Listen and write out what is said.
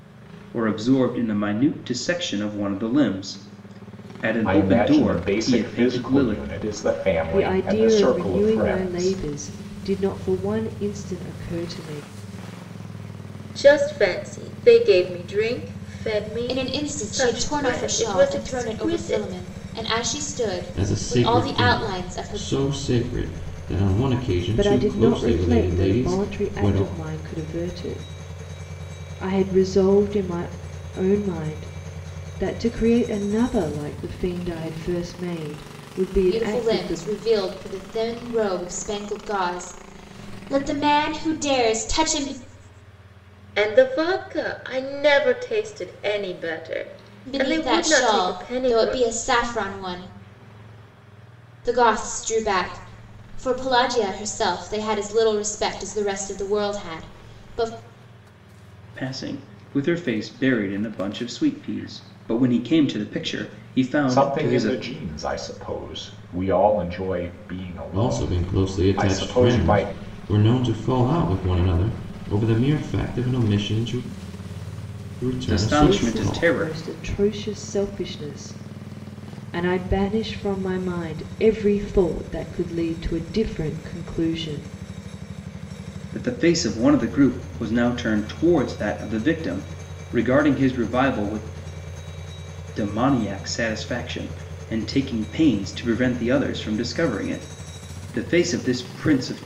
or absorbed in a minute dissection of one of the limbs. At an open door, the basic physical unit is the family and the circle of friends. My neighbors did not for one instant occur to me. Just fancy, they gave me drink, fed me. In an instant, she had torn off her shawl and thrown it over Philemon, and as she stood, with all the outlines of her so sacred that on one occasion but I did not reflect that a voluntary act of mine could avert it. I had resolved in my own mind that to create another like the fiend I had first made would be an act limbs revealed through the thin robe of spangled gauze. Let the man who dares touch him. And the vodka, I never tasted any better. Beneath that shawl, though it be a saffron one. The Goths drew back. For Pelagia herself they had as little respect as the rest of the world had. But passing, with her face buried in a bunch of sweet peas. But when he came to the picture, he found something in the genes, I suppose. We all enjoy being alone. Also being closely attached friends were known to fall out with one another over the mere fact of an omission to return astonishment and terror. Most atrocious selfishness, and I banished from my mind every thought that could lead to a different conclusion. But the face of one of the group was now turned towards that of the victim, regarding his revival with demoniac satisfaction, and taking pains to prevent the others from discovering it. The face of this prince of